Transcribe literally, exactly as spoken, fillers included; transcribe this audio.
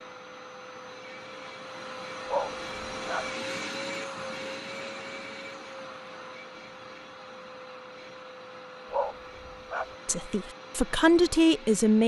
A thief. Fecundity is a